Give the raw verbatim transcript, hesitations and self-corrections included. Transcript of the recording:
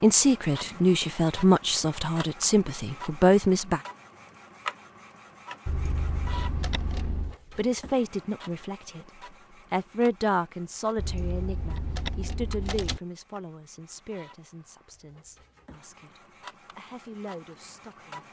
In secret, Lucia felt much soft-hearted sympathy for both Miss Back. But his face did not reflect it. As for a dark and solitary enigma, he stood aloof from his followers in spirit as in substance. Basket, a heavy load of stocking